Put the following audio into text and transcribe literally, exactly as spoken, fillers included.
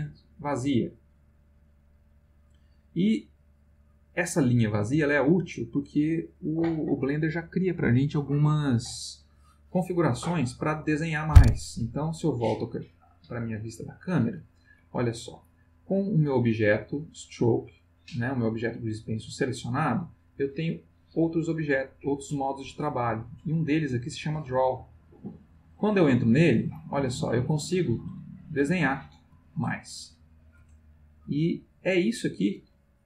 vazia. E essa linha vazia ela é útil porque o, o Blender já cria para a gente algumas configurações para desenhar mais. Então, se eu volto para a minha vista da câmera, olha só, com o meu objeto Stroke, né, o meu objeto Grease Pencil selecionado, eu tenho outros objetos, outros modos de trabalho. E um deles aqui se chama Draw. Quando eu entro nele, olha só, eu consigo desenhar mais. E é isso aqui